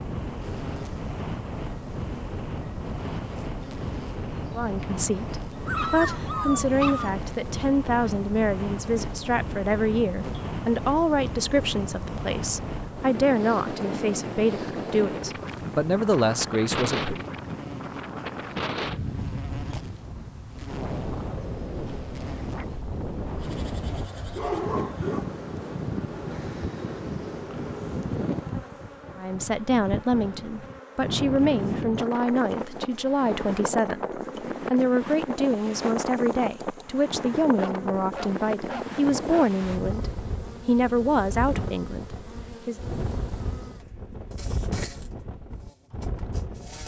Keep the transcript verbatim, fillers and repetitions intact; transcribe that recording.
Blind conceit. But, considering the fact that ten thousand Americans visit Stratford every year, and all write descriptions of the place, I dare not, in the face of Baedeker, do it. But nevertheless, Grace was a pretty. I am set down at Leamington, but she remained from July ninth to July twenty-seventh, and there were great doings most every day, to which the yeomen were oft invited. He was born in England. He never was out of England. His